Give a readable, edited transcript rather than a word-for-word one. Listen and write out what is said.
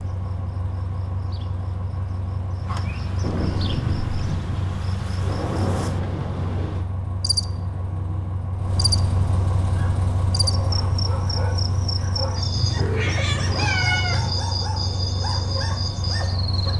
(no speech)